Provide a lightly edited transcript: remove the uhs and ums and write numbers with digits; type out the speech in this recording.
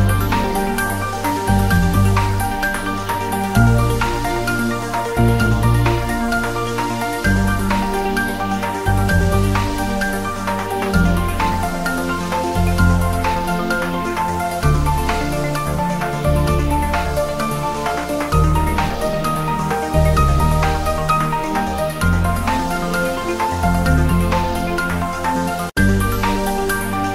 (no speech)